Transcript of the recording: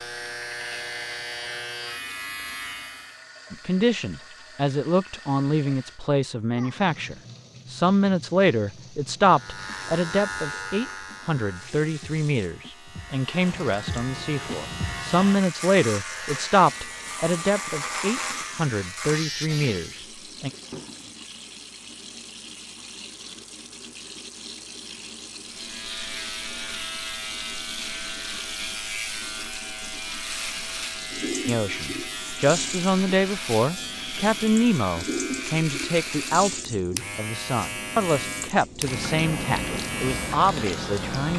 condition as it looked on leaving its place of manufacture. Some minutes later, it stopped at a depth of 833 meters and came to rest on the seafloor. Some minutes later, it stopped at a depth of 833 meters in the ocean. Just as on the day before, Captain Nemo came to take the altitude of the sun. The Nautilus kept to the same tack. It was obviously trying